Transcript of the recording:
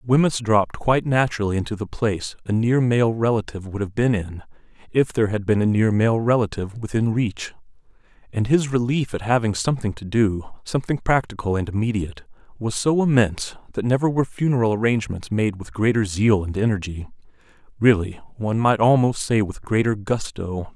Wemyss dropped quite naturally into the place a near male relative would have been in, if there had been a near male relative within reach. And his relief at having something to do, something practical and immediate, was so immense that never were funeral arrangements made with greater zeal and energy. Really, one might almost say with greater gusto.